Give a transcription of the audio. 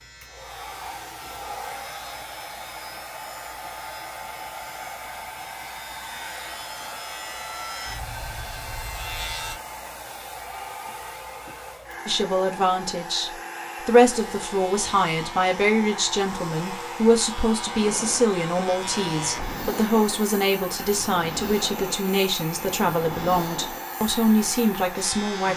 Advantage. The rest of the floor was hired by a very rich gentleman who was supposed to be a Sicilian or Maltese, but the host was unable to decide to which of the two nations the traveller belonged. What only seemed like a small white